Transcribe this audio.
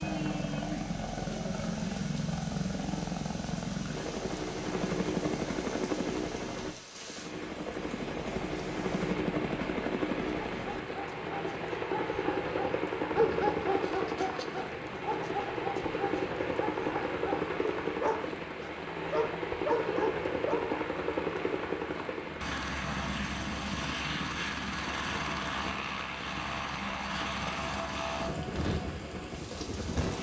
(no speech)